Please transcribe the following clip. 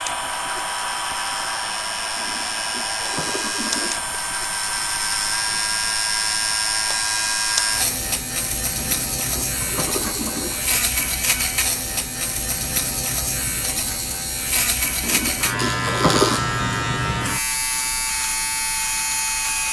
(no speech)